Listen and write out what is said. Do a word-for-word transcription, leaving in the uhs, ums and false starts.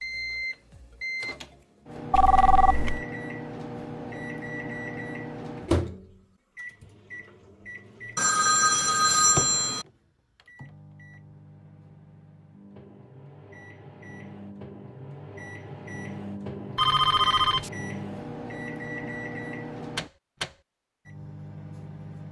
(no speech)